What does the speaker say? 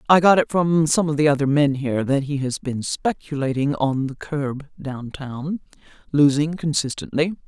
I got it from some of the other men here that he has been speculating on the curb downtown, losing consistently.